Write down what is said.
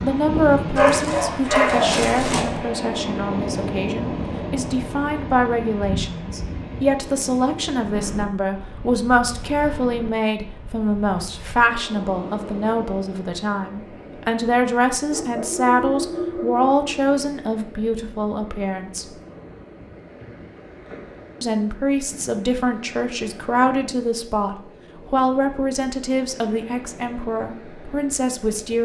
The number of persons who take a share in a procession on this occasion is defined by regulations, yet the selection of this number was most carefully made from the most fashionable of the nobles of the time, and their dresses and saddles were all chosen of beautiful appearance. And priests of different churches crowded to the spot, while representatives of the ex-emperor, Princess Wisteria,